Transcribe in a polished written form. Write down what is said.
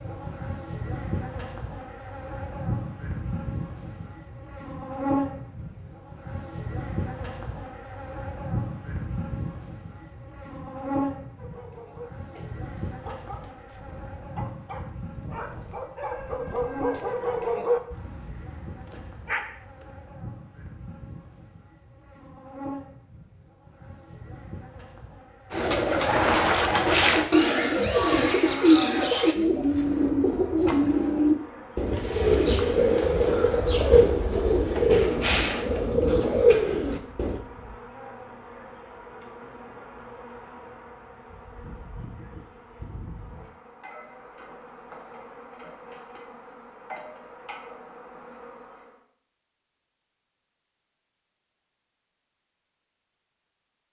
(no speech)